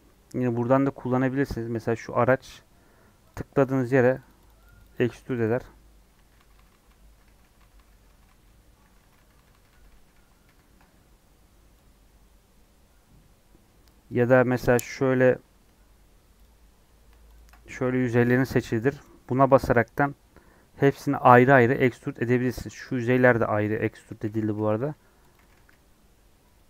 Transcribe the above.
Yine buradan da kullanabilirsiniz. Mesela şu araç tıkladığınız yere extrude eder. Ya da mesela şöyle yüzeylerin seçilidir. Buna basaraktan hepsini ayrı ayrı extrude edebilirsiniz. Şu yüzeyler de ayrı extrude edildi bu arada.